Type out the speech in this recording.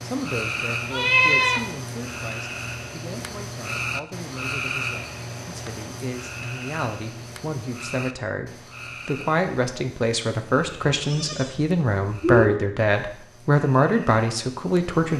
Some of those, therefore, who had seen in third Christ began to point out all that he laboured of his life. History is, in reality, one huge cemetery, the quiet resting place where the first Christians of heathen Rome buried their dead, where the martyred bodies so cruelly tortured